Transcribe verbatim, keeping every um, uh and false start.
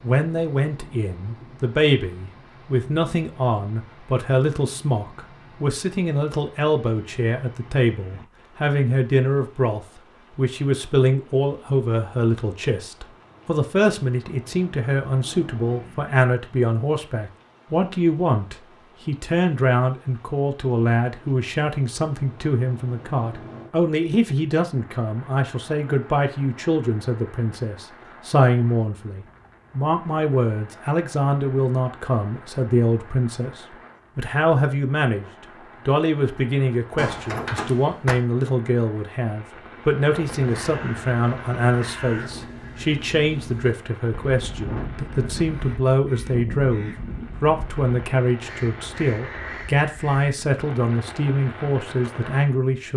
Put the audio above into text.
When they went in, the baby, with nothing on but her little smock, was sitting in a little elbow chair at the table, having her dinner of broth, which she was spilling all over her little chest. For the first minute it seemed to her unsuitable for Anna to be on horseback. "What do you want?" He turned round and called to a lad who was shouting something to him from the cart. "Only if he doesn't come, I shall say good-bye to you children," said the princess, sighing mournfully. "Mark my words, Alexander will not come," said the old princess. "But how have you managed?" Dolly was beginning a question as to what name the little girl would have, but noticing a sudden frown on Anna's face, she changed the drift of her question, that seemed to blow as they drove, dropped when the carriage stood still. Gadflies settled on the steaming horses that angrily shook.